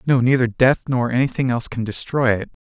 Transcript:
No, neither death nor anything else can destroy it.